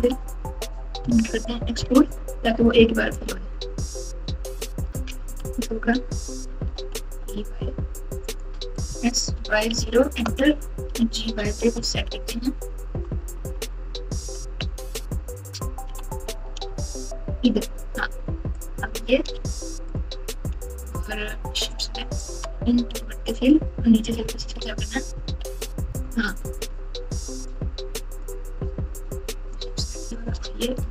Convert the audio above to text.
फिर करते हैं एक्सपोर्ट ताकि वो एक बार फॉलो होगा SY0 एंटर GY पे कुछ सेट करते हैं इधर। हाँ अब ये और शिप्स में इन के फिल और नीचे से कुछ क्या करना। हाँ ये